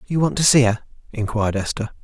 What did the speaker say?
"You want to see her?" inquired Esther.